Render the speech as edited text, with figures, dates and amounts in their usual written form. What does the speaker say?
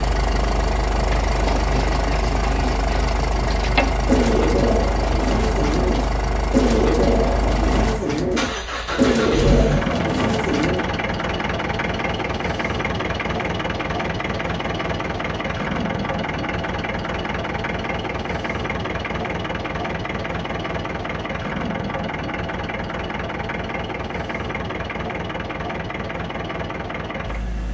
(no speech)